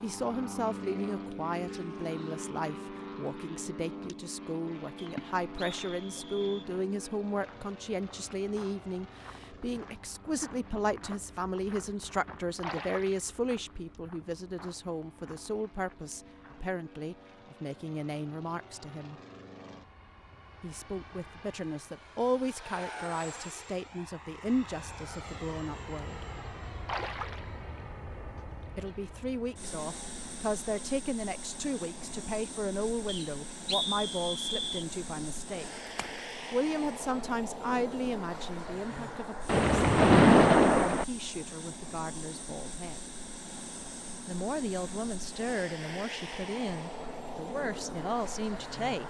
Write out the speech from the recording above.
He saw himself leading a quiet and blameless life, walking sedately to school, working at high pressure in school, doing his homework conscientiously in the evening, being exquisitely polite to his family, his instructors, and the various foolish people who visited his home for the sole purpose, apparently, of making inane remarks to him. He spoke with the bitterness that always characterised his statements of the injustice of the grown-up world. It'll be 3 weeks off, because they're taking the next 2 weeks to pay for an old window, what my ball slipped into by mistake. William had sometimes idly imagined the impact of a pea shooter with the gardener's bald head. The more the old woman stirred and the more she put in, the worse it all seemed to taste.